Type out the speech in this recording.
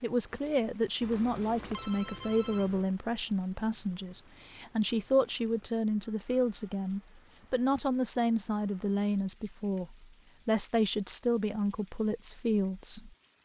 It was clear that she was not likely to make a favourable impression on passengers, and she thought she would turn into the fields again, but not on the same side of the lane as before, lest they should still be uncle Pullet's fields.